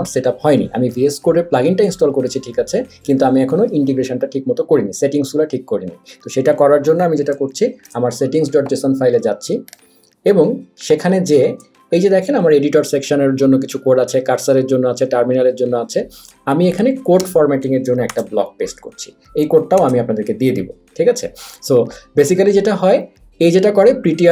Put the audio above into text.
Setup হয়নি। আমি VS Code প্লাগইনটা install করেছি ঠিক আছে, কিন্তু আমি এখনো ইন্টিগ্রেশনটা ঠিকমতো করিনি, সেটিংসগুলো ঠিক করিনি। তো সেটা করার জন্য আমি যেটা করছি, আমার settings.json ফাইলে যাচ্ছি এবং সেখানে যে এই যে দেখেন আমার এডিটর সেকশনের জন্য কিছু কোড আছে, কার্সারের জন্য আছে, টার্মিনালের জন্য আছে। আমি এখানে কোড ফরম্যাটিং এর জন্য একটা ব্লক পেস্ট করছি, এই কোডটাও আমি আপনাদেরকে দিয়ে দিব, ঠিক আছে। সো বেসিক্যালি যেটা হয়, এই যেটা করে প্রিটিয়ার